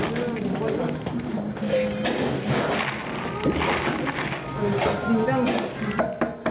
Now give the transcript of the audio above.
(no speech)